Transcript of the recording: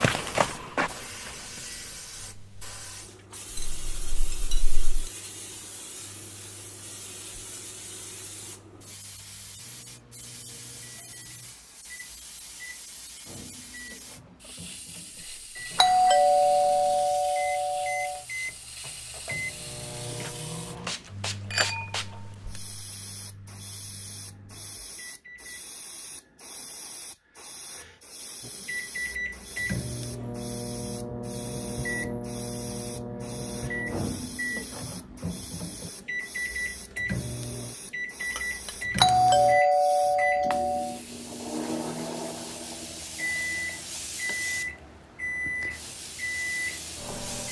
(no speech)